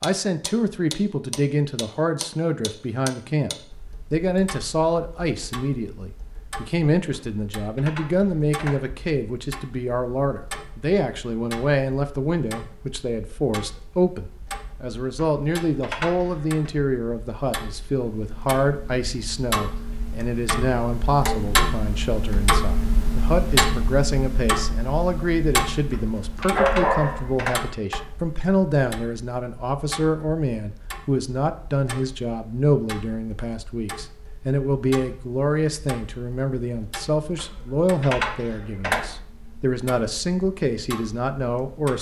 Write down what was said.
I sent 2 or 3 people to dig into the hard snowdrift behind the camp. They got into solid ice immediately, became interested in the job, and had begun the making of a cave which is to be our larder. They actually went away and left the window, which they had forced, open. As a result, nearly the whole of the interior of the hut is filled with hard, icy snow, and it is now impossible to find shelter inside. The hut is progressing apace, and all agree that it should be the most perfectly comfortable habitation. From Pennell down, there is not an officer or man who has not done his job nobly during the past weeks, and it will be a glorious thing to remember the unselfish, loyal help they are giving us. There is not a single case he does not know or